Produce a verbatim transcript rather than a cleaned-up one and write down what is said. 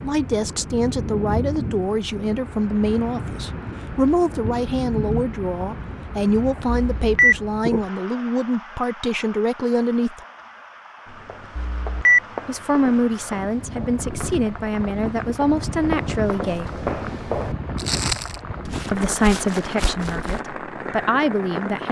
My desk stands at the right of the door as you enter from the main office. Remove the right-hand lower drawer, and you will find the papers lying on the little wooden partition directly underneath. His former moody silence had been succeeded by a manner that was almost unnaturally gay. Of the science of detection, Margaret, but I believe that